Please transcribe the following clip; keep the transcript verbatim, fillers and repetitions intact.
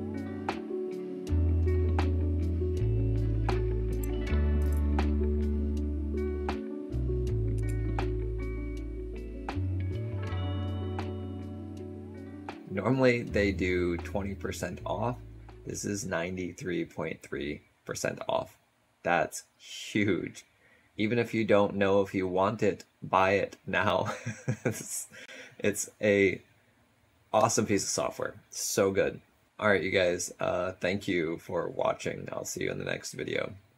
Normally they do twenty percent off. This is ninety-three point three percent off. That's huge. Even if you don't know if you want it, buy it now. it's, it's a awesome piece of software. So good. All right, you guys, uh, thank you for watching. I'll see you in the next video.